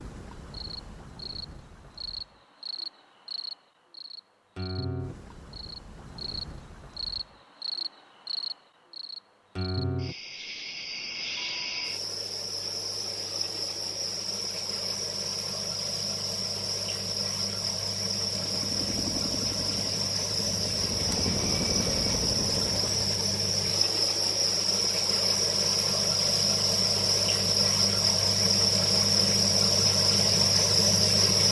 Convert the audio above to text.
(no speech)